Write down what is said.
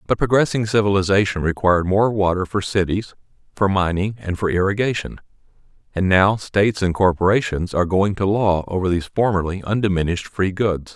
But progressing civilization required more water for cities, for mining, and for irrigation. And now states and corporations are going to law over these formerly undiminished free goods.